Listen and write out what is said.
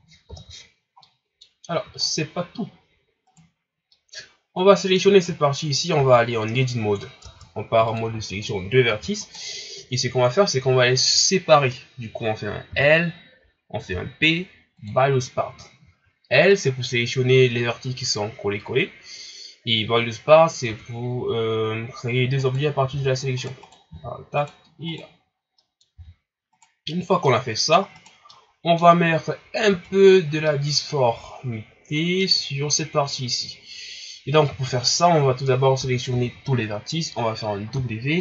Alors, c'est pas tout. On va sélectionner cette partie ici, on va aller en Edit Mode. On part en mode de sélection 2 vertices. Et ce qu'on va faire, c'est qu'on va les séparer. Du coup, on fait un L, on fait un P, Values Part. L, c'est pour sélectionner les vertices qui sont collés. Et Values Part, c'est pour créer des objets à partir de la sélection. Alors, tac, et là. Une fois qu'on a fait ça, on va mettre un peu de la difformité sur cette partie ici. Et donc pour faire ça, on va tout d'abord sélectionner tous les vertices. On va faire un W.